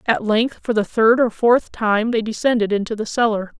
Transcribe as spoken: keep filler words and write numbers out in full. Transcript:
At length, for the third or fourth time, they descended into the cellar.